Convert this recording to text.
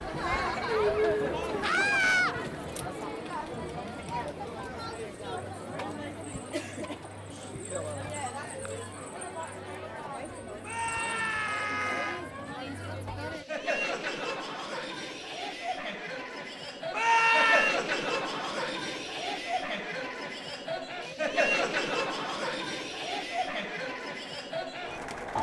(no speech)